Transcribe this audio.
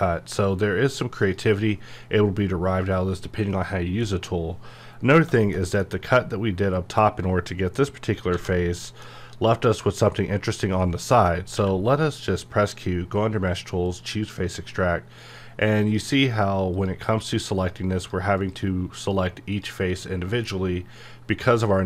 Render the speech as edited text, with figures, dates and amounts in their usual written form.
So there is some creativity able to be derived out of this depending on how you use a tool. Another thing is that the cut that we did up top in order to get this particular face left us with something interesting on the side. So let us just press Q, go under Mesh Tools, choose Face Extract, and you see how when it comes to selecting this, we're having to select each face individually because of our